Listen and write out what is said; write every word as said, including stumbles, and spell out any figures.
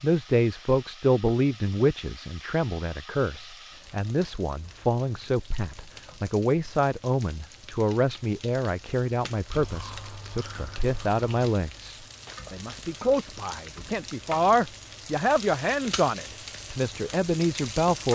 In those days folks still believed in witches and trembled at a curse, and this one, falling so pat, like a wayside omen, to arrest me ere I carried out my purpose, took the pith out of my legs. They must be close by. They can't be far. You have your hands on it. Mister Ebenezer Balfour